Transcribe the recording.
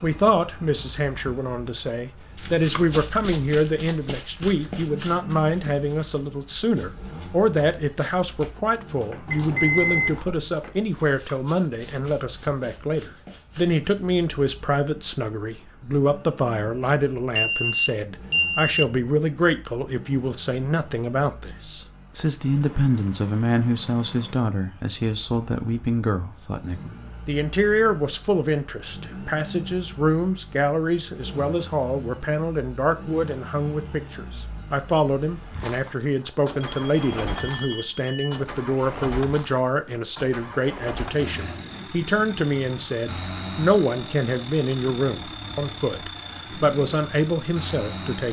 We thought, Mrs. Hampshire went on to say, that as we were coming here the end of next week, you would not mind having us a little sooner, or that, if the house were quite full, you would be willing to put us up anywhere till Monday and let us come back later. Then he took me into his private snuggery, blew up the fire, lighted a lamp, and said, I shall be really grateful if you will say nothing about this. This is the independence of a man who sells his daughter, as he has sold that weeping girl, thought Nickel. The interior was full of interest. Passages, rooms, galleries, as well as hall, were paneled in dark wood and hung with pictures. I followed him, and after he had spoken to Lady Linton, who was standing with the door of her room ajar in a state of great agitation, he turned to me and said, No one can have been in your room on foot, but was unable himself to take